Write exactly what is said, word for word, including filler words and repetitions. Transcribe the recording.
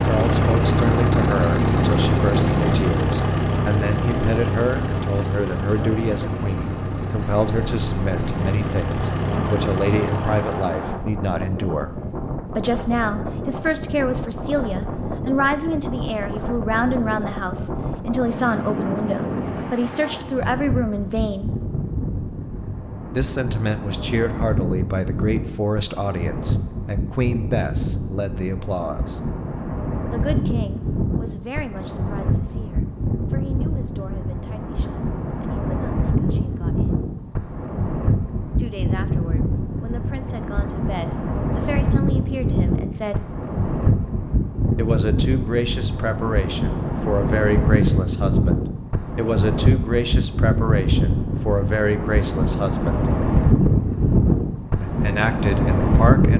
Thrall spoke sternly to her until she burst into tears, and then he petted her and told her that her duty as a queen compelled her to submit to many things which a lady in private life need not endure. But just now his first care was for Celia, and rising into the air he flew round and round the house until he saw an open window, but he searched through every room in vain. This sentiment was cheered heartily by the great forest audience, and Queen Bess led the applause. The good king was very much surprised to see her, for he knew his door had been tightly shut, and he could not think how she had got in. Two days afterward, when the prince had gone to bed, the fairy suddenly appeared to him and said, "It was a too gracious preparation for a very graceless husband. It was a too gracious preparation for a very graceless husband." Enacted in the park and